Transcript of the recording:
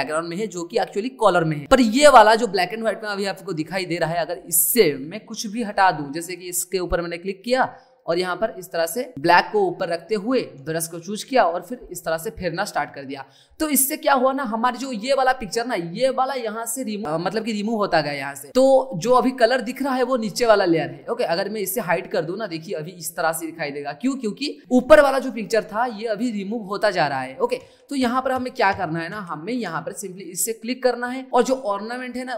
Background में है जो कि एक्चुअली कॉलर में है। पर ये वाला जो ब्लैक एंड व्हाइट में अभी आपको दिखाई दे रहा है, अगर इससे मैं कुछ भी हटा दूं, जैसे कि इसके ऊपर मैंने क्लिक किया और यहाँ पर इस तरह से ब्लैक को ऊपर रखते हुए ब्रश को चूज किया और फिर इस तरह से फेरना स्टार्ट कर दिया, तो इससे क्या हुआ ना, हमारी जो ये वाला पिक्चर ना, ये वाला यहाँ से रिमूव होता गया यहाँ से। तो जो अभी कलर दिख रहा है वो नीचे वाला लेयर है। ओके, अगर मैं इसे हाइड कर दूं ना, देखिए अभी इस तरह से दिखाई देगा। क्यों? क्योंकि ऊपर वाला जो पिक्चर था ये अभी रिमूव होता जा रहा है। ओके, तो यहाँ पर हमें क्या करना है ना, हमें यहाँ पर सिंपली इससे क्लिक करना है और जो ऑर्नामेंट है ना